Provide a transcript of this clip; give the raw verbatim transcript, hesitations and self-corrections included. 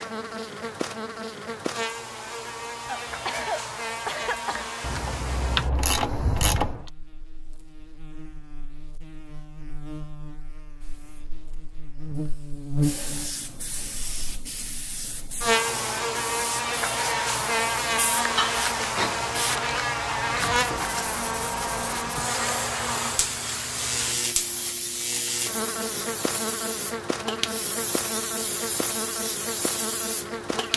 (no speech)